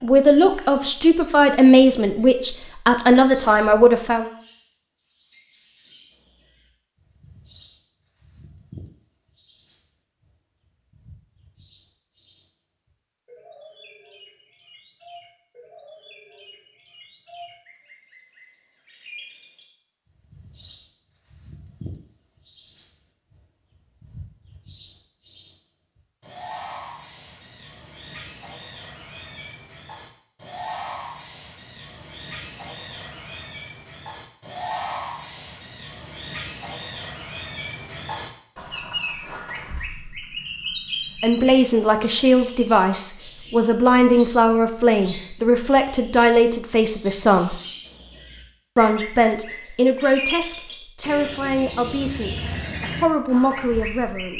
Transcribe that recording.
with a look of stupefied amazement which at another time I would have found emblazoned like a shield's device was a blinding flower of flame, the reflected, dilated face of the sun. Grunge bent in a grotesque, terrifying obeisance, a horrible mockery of reverence.